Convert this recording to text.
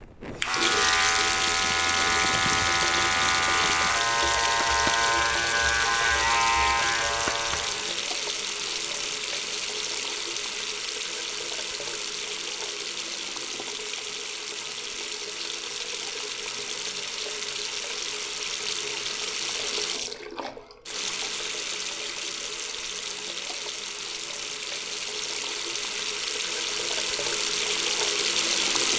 (no speech)